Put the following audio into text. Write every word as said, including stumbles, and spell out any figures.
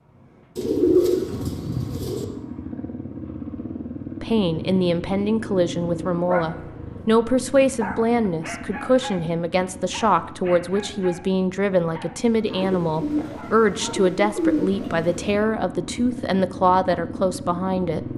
Pain in the impending collision with Romola. No persuasive blandness could cushion him against the shock towards which he was being driven like a timid animal, urged to a desperate leap by the terror of the tooth and the claw that are close behind it.